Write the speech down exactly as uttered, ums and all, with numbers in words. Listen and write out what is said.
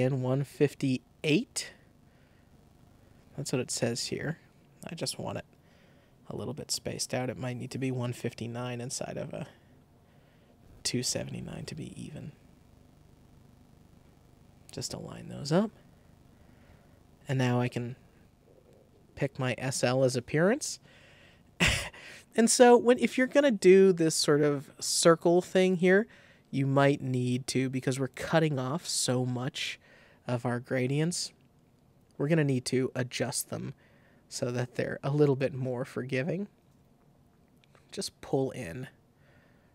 And one fifty-eight. That's what it says here. I just want it a little bit spaced out. It might need to be one fifty-nine inside of a two seventy-nine to be even. Just align those up. And now I can pick my S L as appearance. And so when if you're going to do this sort of circle thing here, you might need to, because we're cutting off so much of our gradients, we're going to need to adjust them so that they're a little bit more forgiving. Just pull in